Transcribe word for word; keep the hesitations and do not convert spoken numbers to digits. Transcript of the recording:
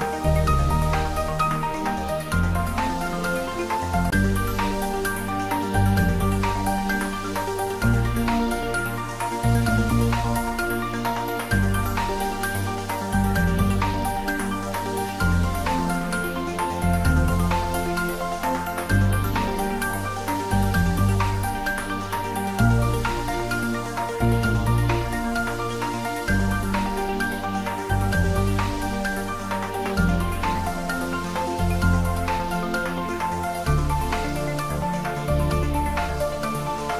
(no speech)